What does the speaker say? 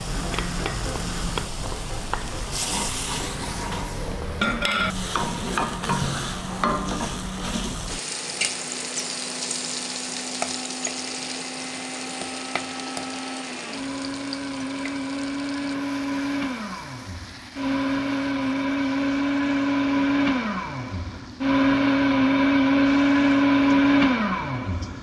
(no speech)